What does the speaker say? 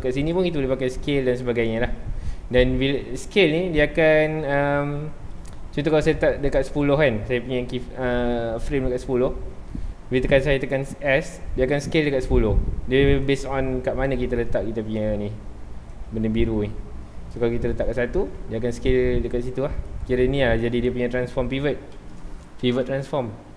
Kat sini pun kita boleh pakai scale dan sebagainya lah. Dan bila scale ni dia akan contoh kalau saya letak dekat 10 kan, saya punya frame dekat 10, bila saya tekan S, dia akan scale dekat 10. Dia based on kat mana kita letak kita punya ni benda biru ni. So kalau kita letak kat 1, dia akan scale dekat situ lah. Kira ni lah jadi dia punya transform pivot transform.